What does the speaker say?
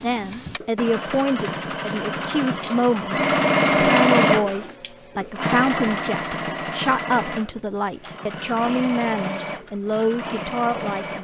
Then, at the appointed and acute moment, his piano voice, like a fountain jet, shot up into the light, yet charming manners and low guitar-like